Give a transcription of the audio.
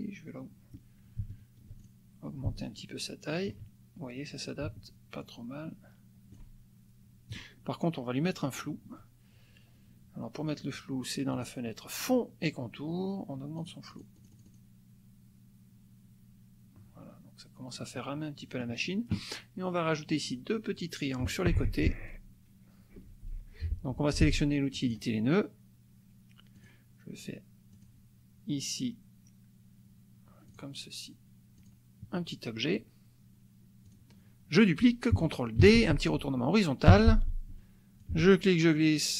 Et je vais augmenter un petit peu sa taille. Vous voyez, ça s'adapte pas trop mal. Par contre, on va lui mettre un flou. Alors pour mettre le flou, c'est dans la fenêtre fond et contour, on augmente son flou. Voilà, donc ça commence à faire ramer un petit peu la machine. Et on va rajouter ici 2 petits triangles sur les côtés. Donc on va sélectionner l'outil éditer les nœuds. Je le fais ici, comme ceci, un petit objet. Je duplique, CTRL D, un petit retournement horizontal. Je clique, je glisse.